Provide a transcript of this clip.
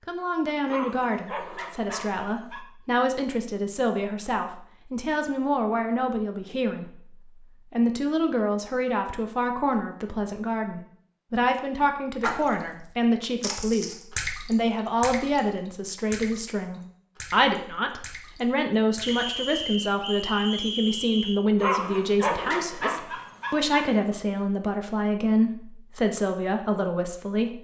"Come 'long down in de garden," said Estralla, now as interested as Sylvia herself, "an' tells me more whar nobody'll be hearin'." And the two little girls hurried off to a far corner of the pleasant garden. "But I've been talking to the coroner and the chief of police, and they have all of the evidence as straight as a string." "I do not. And Wrent knows too much to risk himself for the time that he can be seen from the windows of the adjacent houses." "I wish I could have a sail in the Butterfly again," said Sylvia, a little wistfully.